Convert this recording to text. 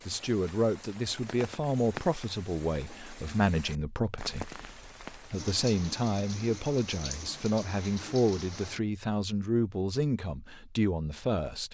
The steward wrote that this would be a far more profitable way of managing the property. At the same time, he apologized for not having forwarded the 3,000 rubles income due on the 1st.